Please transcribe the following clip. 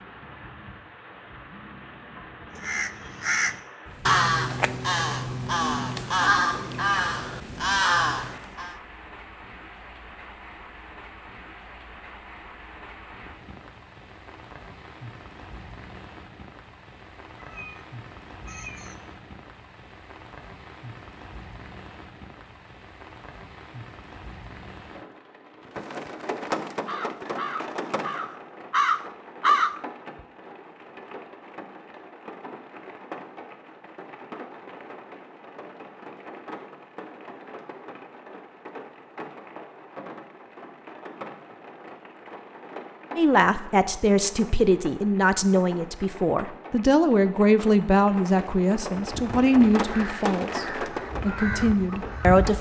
They laugh at their stupidity in not knowing it before. The Delaware gravely bowed his acquiescence to what he knew to be false, and continued.